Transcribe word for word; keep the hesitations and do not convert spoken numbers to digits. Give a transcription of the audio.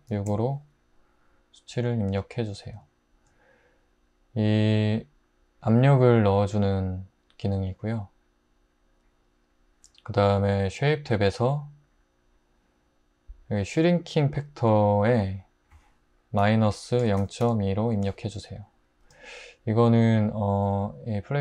요거로 수치를 입력해 주세요. 이 압력을 넣어주는 기능이고요. 그 다음에 쉐입 탭에서 여기 슈링킹 팩터에 마이너스 영 점 이로 입력해 주세요. 이거는 어, 이 플레이